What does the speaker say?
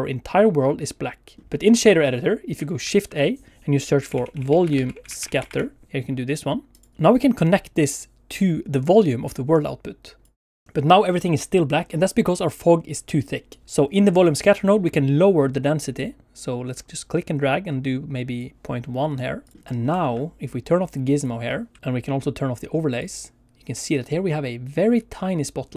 our entire world is black. But in Shader Editor, if you go Shift A and you search for volume scatter, here you can do this one. Now we can connect this to the volume of the world output. But now everything is still black, and that's because our fog is too thick. So in the volume scatter node, we can lower the density. So let's just click and drag and do maybe 0.1 here. And now if we turn off the gizmo here, and we can also turn off the overlays, you can see that here we have a very tiny spotlight.